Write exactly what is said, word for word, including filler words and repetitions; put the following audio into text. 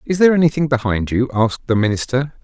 "Is there anything behind you?" asked the minister.